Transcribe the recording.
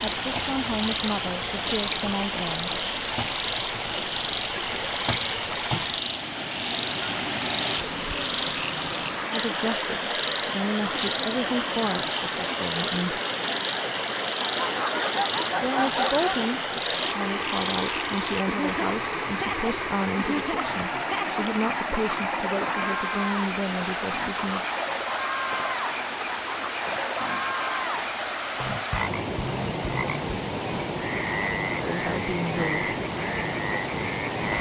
Had just gone home with Mother to pierce the night air. Look at Justice. Granny must do everything for it, she said fervently. There, Mrs. Bolton, Granny called out when she entered her house, and she pushed on into the kitchen. She had not the patience to wait for her to bring in the dinner before speaking of without being rude.